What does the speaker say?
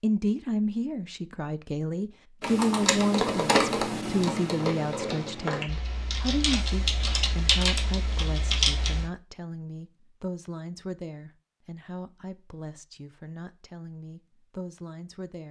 "Indeed I'm here," she cried gaily, giving a warm clasp to his eagerly outstretched hand. "How do you do? And how I blessed you for not telling me those lines were there. And how I blessed you for not telling me those lines were there."